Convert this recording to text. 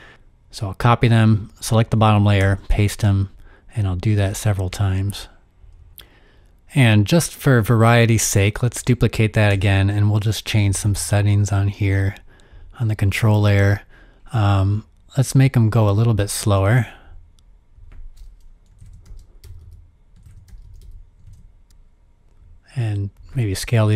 So I'll copy them, select the bottom layer, paste them, and I'll do that several times. And just for variety's sake, let's duplicate that again, and we'll just change some settings on here on the control layer. Let's make them go a little bit slower. And maybe scale these